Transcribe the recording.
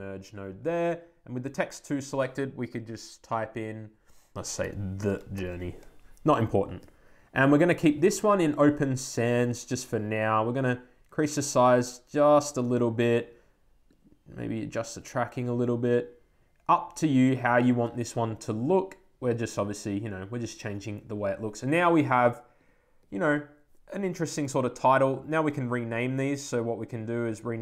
merge node there. And with the text2 selected, we could just type in, let's say, the journey. Not important. And we're going to keep this one in Open Sans just for now. We're going to increase the size just a little bit. Maybe adjust the tracking a little bit. Up to you how you want this one to look. We're just obviously, we're just changing the way it looks. And now we have, an interesting sort of title. Now we can rename these. So what we can do is rename